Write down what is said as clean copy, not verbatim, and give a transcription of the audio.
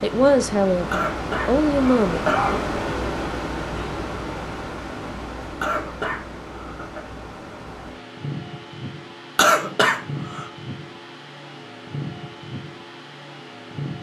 It was, however, only a moment.